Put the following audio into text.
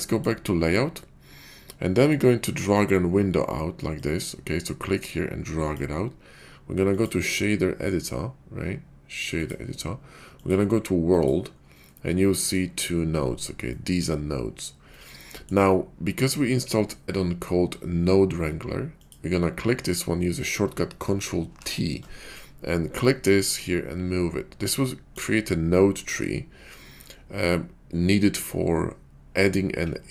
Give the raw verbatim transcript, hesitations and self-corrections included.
Let's go back to layout. And then we're going to drag our window out like this. Okay, so click here and drag it out. We're going to go to shader editor, right? Shader editor. We're going to go to world and you'll see two nodes. Okay, these are nodes. Now, because we installed an add-on called Node Wrangler, we're going to click this one, use a shortcut control T and click this here and move it. This will create a node tree uh, needed for adding an